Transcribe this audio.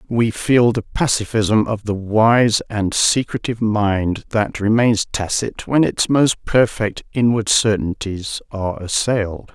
we feel the pacifism of the wise and secretive mind that remains tacit when its most perfect inward certainties are assailed.